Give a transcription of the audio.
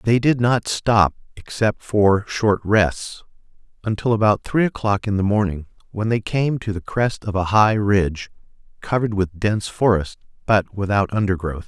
They did not stop except for short rests until about 3 o'clock in the morning, when they came to the crest of a high ridge covered with dense forest but without undergrowth.